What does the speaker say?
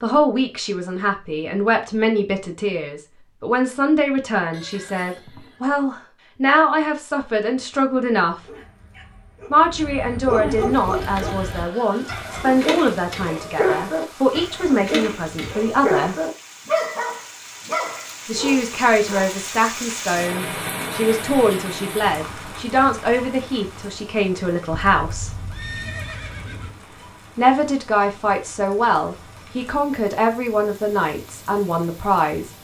The whole week she was unhappy and wept many bitter tears, but when Sunday returned she said, "Well, now I have suffered and struggled enough." Marjorie and Dora did not, as was their wont, spend all of their time together, for each was making a present for the other. The shoes carried her over stack and stone. She was torn till she bled. She danced over the heath till she came to a little house. Never did Guy fight so well. He conquered every one of the knights and won the prize.